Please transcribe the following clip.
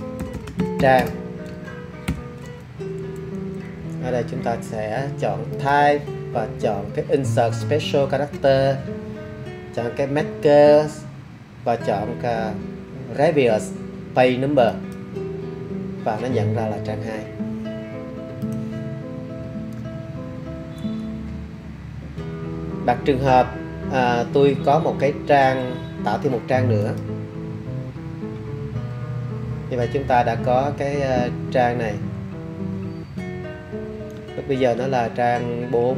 trang. Ở đây chúng ta sẽ chọn type và chọn cái insert special character, chọn cái markers và chọn cái previous page number và nó nhận ra là trang 2. Đặt trường hợp tôi có một cái trang, tạo thêm một trang nữa. Như vậy chúng ta đã có cái trang này. Lúc bây giờ nó là trang 4